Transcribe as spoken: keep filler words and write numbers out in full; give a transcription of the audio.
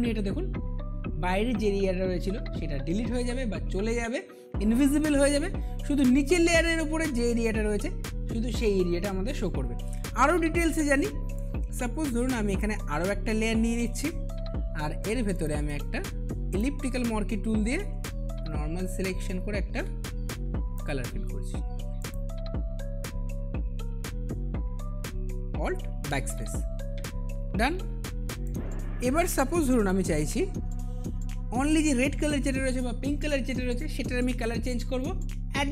এটা দেখুন বাইরের যে এরিয়াটা রয়েছিল সেটা ডিলিট হয়ে যাবে বা চলে যাবে, ইনভিজিবল হয়ে যাবে, শুধু নিচের লেয়ারের উপরে যে এরিয়াটা রয়েছে শুধু সেই এরিয়াটা আমাদের শো করবে। আরও ডিটেলসে জানি, সাপোজ ধরুন আমি এখানে আরও একটা লেয়ার নিয়ে নিচ্ছি আর এর ভেতরে আমি একটা ইলিপ্টিক্যাল মার্কি টুল দিয়ে নর্মাল সিলেকশন করে একটা কালার ফিল করছি, অল্ট ব্যাকস্পেস, ডান। এবার সাপোজ ধরুন আমি চাইছি অনলি যে রেড কালার যেটা রয়েছে বা পিঙ্ক কালার যেটা রয়েছে সেটার আমি কালার চেঞ্জ করবো,